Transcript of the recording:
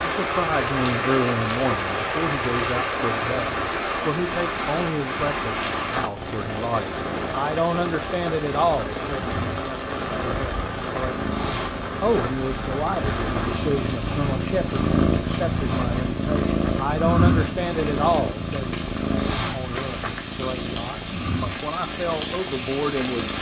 Surprise me early in the morning before he goes out for the day, for he takes only his breakfast at the house where he lodges. I don't understand it at all, said the conductor politely. Oh, he was delighted with the decision of Colonel Shepard and accepted my invitation. I don't understand it at all, said the owner of the Gray Yacht, but when I fell overboard and was